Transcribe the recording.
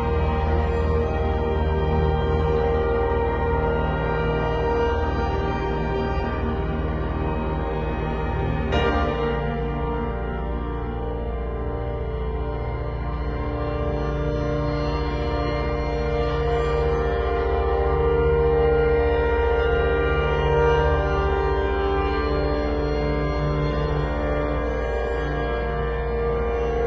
(no speech)